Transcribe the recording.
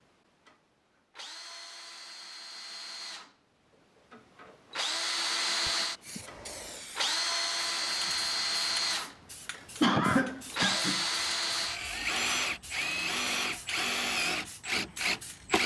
(no speech)